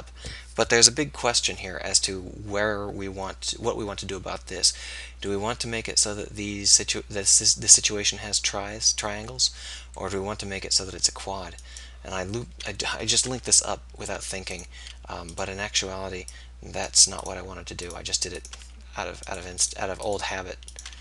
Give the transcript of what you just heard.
But there's a big question here as to what we want to do about this. Do we want to make it so that this situation has triangles, or do we want to make it so that it's a quad? And I just linked this up without thinking, but in actuality, that's not what I wanted to do. I just did it out of old habit.